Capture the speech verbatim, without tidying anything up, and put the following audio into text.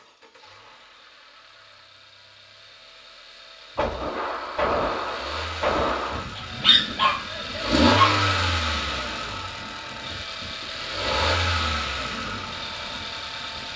(no speech)